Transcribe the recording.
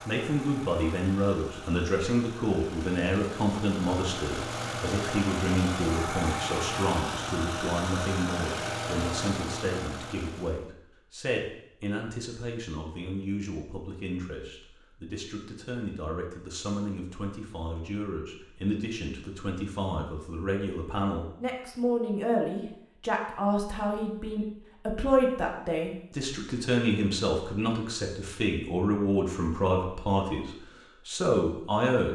Nathan Goodbody then rose and, addressing the court with an air of confident modesty, as if he were bringing forward points so strong as to require nothing more than a simple statement to give it weight, said, in anticipation of the unusual public interest, the District Attorney directed the summoning of 25 jurors, in addition to the 25 of the regular panel. Next morning early, Jack asked how he'd been employed that day. District Attorney himself could not accept a fee or reward from private parties, so I urged